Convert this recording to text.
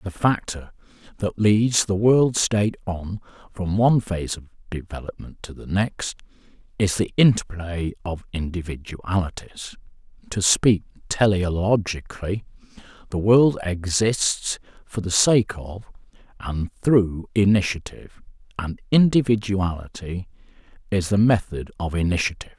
the factor that leads the world state on from one phase of development to the next is the interplay of individualities. To speak teleologically, the world exists for the sake of and through initiative, and individuality is the method of initiative.